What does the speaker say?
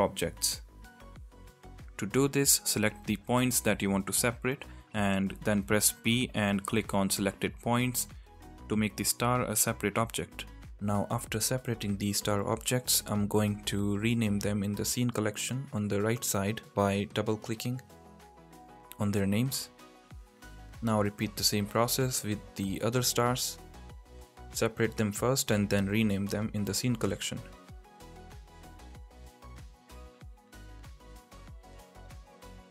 objects. To do this, select the points that you want to separate and then press P and click on selected points to make the star a separate object. Now after separating these star objects, I'm going to rename them in the scene collection on the right side by double clicking on their names. Now repeat the same process with the other stars. Separate them first and then rename them in the scene collection.